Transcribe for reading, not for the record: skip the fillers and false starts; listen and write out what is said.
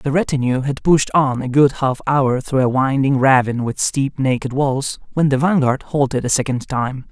The retinue had pushed on a good half-hour through a winding ravine with steep naked walls when the vanguard halted a second time.